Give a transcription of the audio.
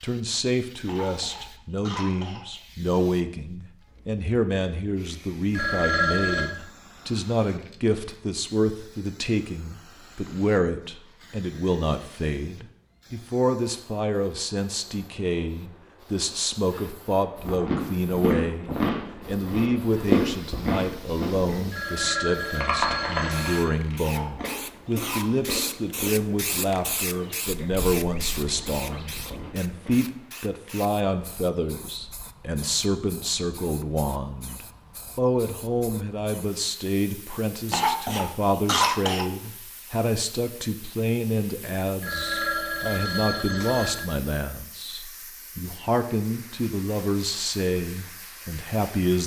Turn safe to rest, no dreams, no waking. And here, man, here's the wreath I've made. 'Tis not a gift that's worth the taking, but wear it, and it will not fade. Before this fire of sense decay, this smoke of thought blow clean away, and leave with ancient night alone the steadfast and enduring bone, with lips that brim with laughter but never once respond, and feet that fly on feathers, and serpent-circled wand. Oh, at home had I but stayed prenticed to my father's trade, had I stuck to plane and adze, I had not been lost, my lads. You hearken to the lovers say, and happy is